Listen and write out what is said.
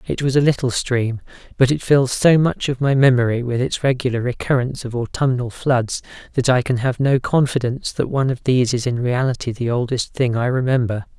It was a little stream, but it fills so much of my memory with its regular recurrence of autumnal floods that I can have no confidence that one of these is in reality the oldest thing I remember.